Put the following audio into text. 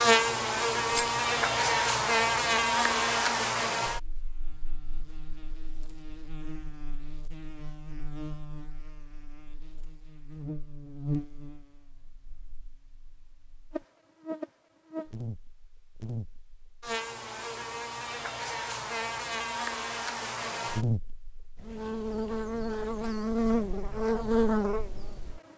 (no speech)